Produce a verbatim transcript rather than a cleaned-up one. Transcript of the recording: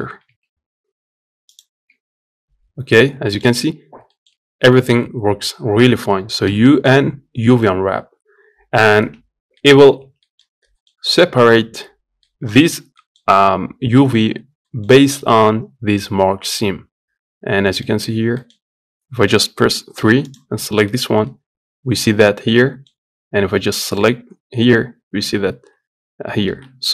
Okay, as you can see, everything works really fine. So U N U V unwrap, and it will separate this um, U V based on this marked seam. And as you can see here, if I just press three and select this one, we see that here. And if I just select here, we see that uh, here. So